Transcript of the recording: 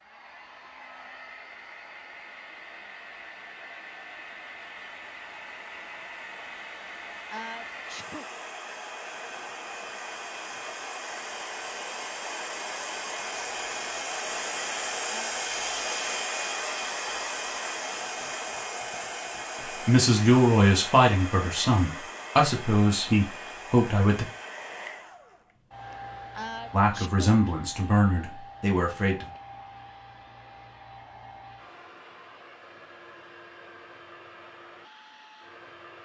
True. Mrs. Gilroy is fighting for her son. I suppose he hoped I would lack of True. resemblance to Bernard. They were afraid to.